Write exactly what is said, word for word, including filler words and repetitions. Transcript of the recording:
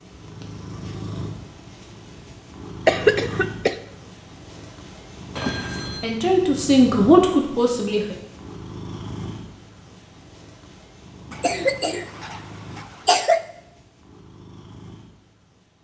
And try to think what could possibly happen.